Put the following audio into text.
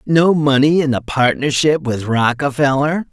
No money in the partnership with Rockefeller?